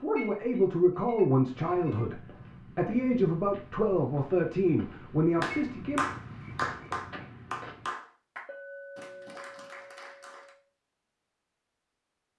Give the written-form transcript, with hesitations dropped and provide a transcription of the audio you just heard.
We were able to recall one's childhood at the age of about 12 or 13, when the autistic